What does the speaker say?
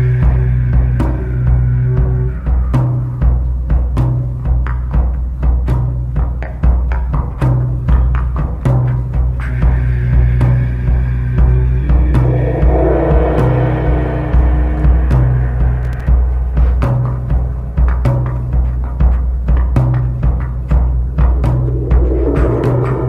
(no speech)